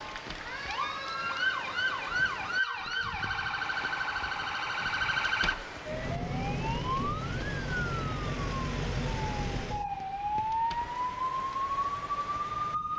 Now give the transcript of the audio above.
(no speech)